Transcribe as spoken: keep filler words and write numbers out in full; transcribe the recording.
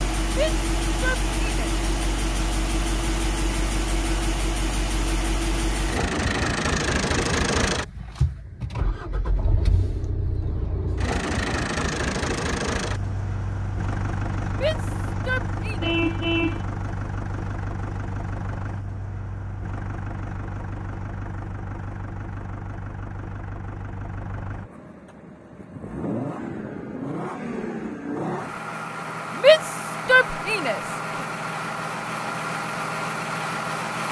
Mister Penis!